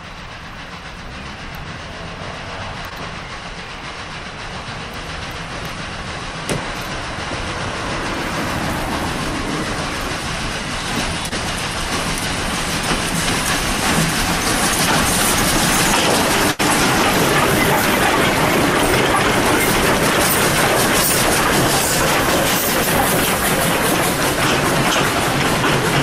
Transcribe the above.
(no speech)